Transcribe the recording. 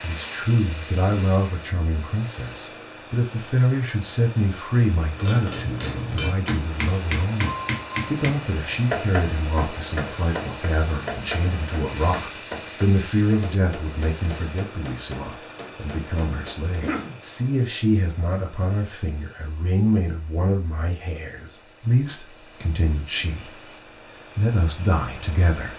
It is true that I love a charming princess, but if the fairy should set me free, my gratitude to Elijah would love her only. He thought that if she carried him off to some frightful cavern and chained him to a rock, then the fear of death would make him forget Bellissima and become her slave. See if she has not upon her finger a ring made of one of my hairs. At least," continued she, "let us die together."